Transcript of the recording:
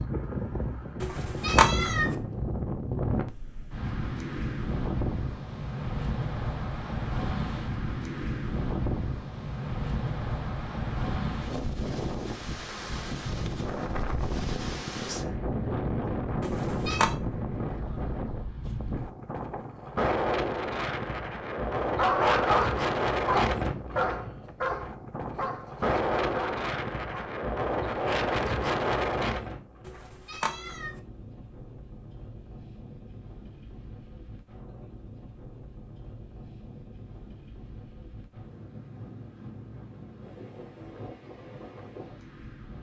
(no speech)